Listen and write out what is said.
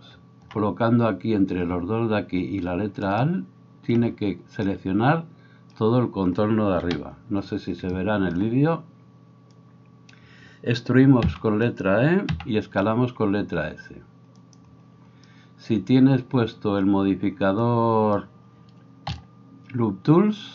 colocando aquí entre los dos de aquí y la letra AL, tiene que seleccionar todo el contorno de arriba. No sé si se verá en el vídeo. Extruimos con letra E y escalamos con letra S. Si tienes puesto el modificador Loop Tools,